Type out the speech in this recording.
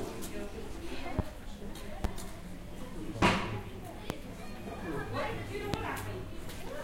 (no speech)